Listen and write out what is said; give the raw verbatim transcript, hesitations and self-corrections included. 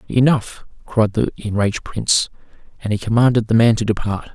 "Enough!" cried the enraged prince, and he commanded the man to depart.